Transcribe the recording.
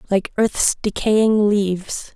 like Earth's decaying leaves.